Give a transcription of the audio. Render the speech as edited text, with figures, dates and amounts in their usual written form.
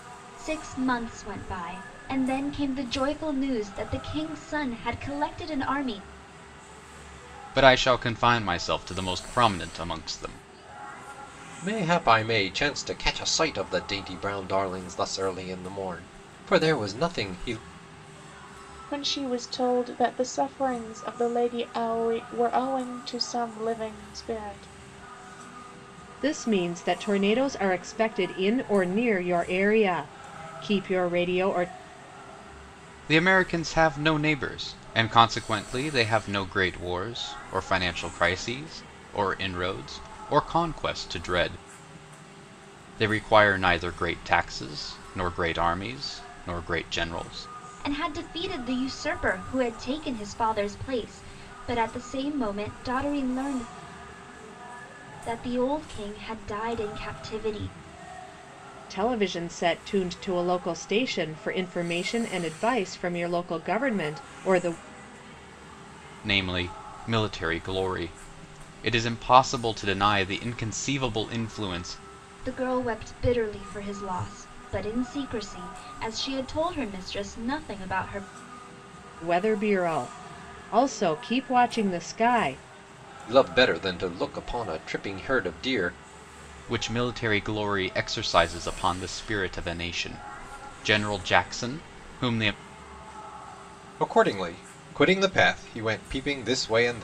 6 months went by, and then came the joyful news that the king's son had collected an army. But I shall confine myself to the most prominent amongst them. Mayhap I may chance to catch a sight of the dainty brown darlings thus early in the morn, for there was nothing he... When she was told that the sufferings of the Lady Aoi were owing to some living spirit. This means that tornadoes are expected in or near your area. Keep your radio or... The Americans have no neighbors, and consequently they have no great wars, or financial crises, or inroads, or conquest to dread. They require neither great taxes, nor great armies, nor great generals. And had defeated the usurper who had taken his father's place, but at the same moment Dodarine learned that the old king had died in captivity. Television set tuned to a local station for information and advice from your local government, or the... namely, military glory. It is impossible to deny the inconceivable influence. The girl wept bitterly for his loss, but in secrecy, as she had told her mistress nothing about her Weather Bureau. Also, keep watching the sky. Love better than to look upon a tripping herd of deer, which military glory exercises upon the spirit of a nation. General Jackson, whom the... Accordingly, quitting the path, he went peeping this way and